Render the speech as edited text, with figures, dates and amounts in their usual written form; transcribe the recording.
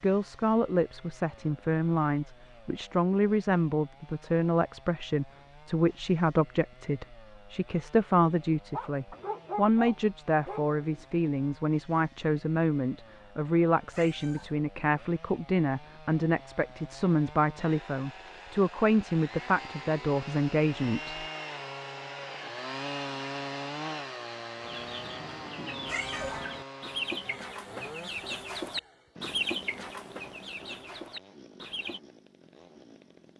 girl's scarlet lips were set in firm lines, which strongly resembled the paternal expression to which she had objected. She kissed her father dutifully. One may judge, therefore, of his feelings when his wife chose a moment of relaxation between a carefully cooked dinner and an expected summons by telephone to acquaint him with the fact of their daughter's engagement.